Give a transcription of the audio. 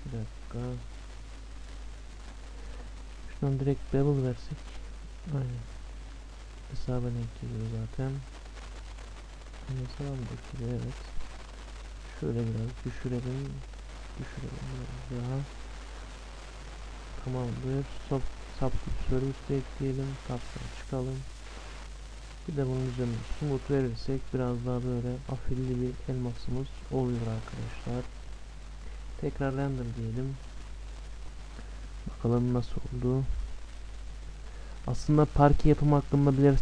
Bir dakika. Şuradan direkt bevel versek. Aynen. Hesaba denk geliyor zaten. Hesaba denk geliyor, evet. Şöyle biraz düşürelim. Biraz daha. Tamamdır. Subtip service ekleyelim. Taptan çıkalım. Bir de bunun üzerine smooth verirsek biraz daha böyle afilli bir elmasımız oluyor arkadaşlar. Tekrar render diyelim. Bakalım nasıl oldu. Aslında parke yapım hakkında